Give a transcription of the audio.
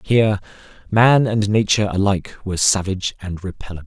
Here, man and nature alike were savage and repellent.